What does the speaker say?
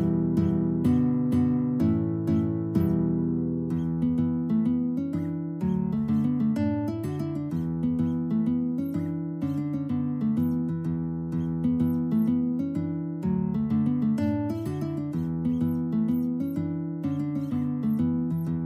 (no speech)